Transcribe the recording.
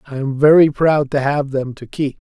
I am very proud to have them to keep.